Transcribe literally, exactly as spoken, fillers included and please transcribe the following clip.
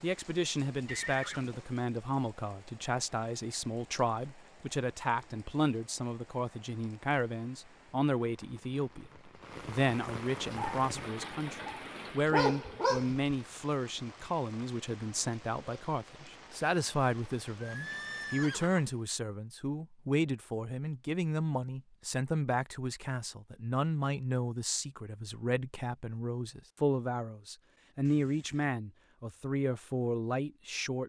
The expedition had been dispatched under the command of Hamilcar to chastise a small tribe which had attacked and plundered some of the Carthaginian caravans on their way to Ethiopia, then a rich and prosperous country, wherein were many flourishing colonies which had been sent out by Carthage. Satisfied with this revenge, he returned to his servants, who waited for him, and giving them money, sent them back to his castle, that none might know the secret of his red cap and roses, full of arrows, and near each man are three or four light, short